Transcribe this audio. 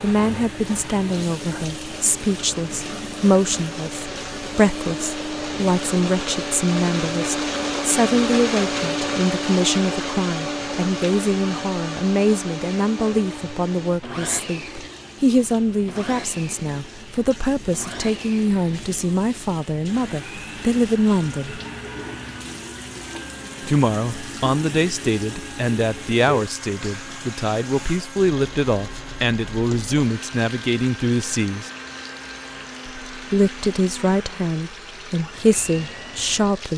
The man had been standing over her, speechless, motionless, breathless, like some wretched somnambulist, suddenly awakened in the commission of a crime, and gazing in horror, amazement, and unbelief upon the work of his sleep. He is on leave of absence now, for the purpose of taking me home to see my father and mother. They live in London. Tomorrow, on the day stated, and at the hour stated, the tide will peacefully lift it off, and it will resume its navigating through the seas. Lifted his right hand, and hissing sharply